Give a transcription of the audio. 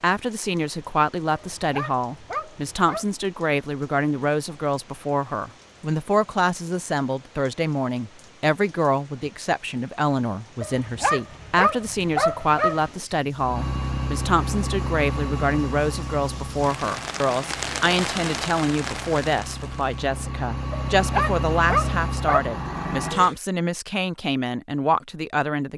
After the seniors had quietly left the study hall, Ms. Thompson stood gravely regarding the rows of girls before her. When the 4 classes assembled Thursday morning, every girl, with the exception of Eleanor, was in her seat. After the seniors had quietly left the study hall, Ms. Thompson stood gravely regarding the rows of girls before her. "Girls, I intended telling you before this," replied Jessica. Just before the last half started, Ms. Thompson and Miss Kane came in and walked to the other end of the